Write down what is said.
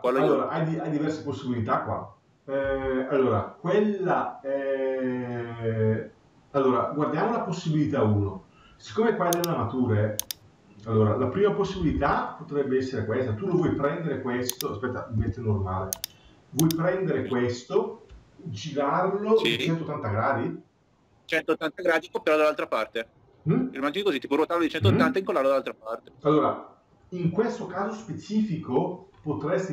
Allora, hai diverse possibilità qua. Allora, guardiamo la possibilità 1. Siccome qua è delle mature, allora, la prima possibilità potrebbe essere questa. Tu lo vuoi prendere questo, aspetta, diventa normale. Vuoi prendere questo, girarlo in 180 gradi? 180 gradi, però dall'altra parte. Immagini così, tipo ruotarlo di 180 e incollarlo dall'altra parte. Allora, in questo caso specifico potresti